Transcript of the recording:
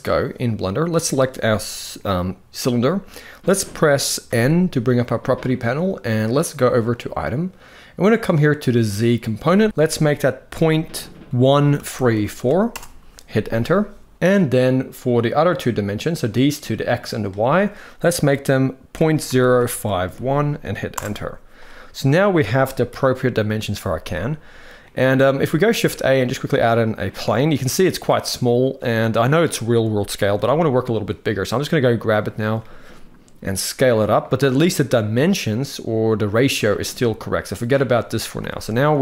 go in Blender. Let's select our cylinder. Let's press N to bring up our property panel, and let's go over to item. I'm going to come here to the Z component. Let's make that 0.134. Hit enter. And then for the other two dimensions, so these two, the X and the Y, let's make them 0.051 and hit enter. So now we have the appropriate dimensions for our can. And if we go Shift A and just quickly add in a plane, you can see it's quite small, and I know it's real world scale, but I want to work a little bit bigger. So I'm just going to go grab it now and scale it up, but at least the dimensions or the ratio is still correct. So forget about this for now. So now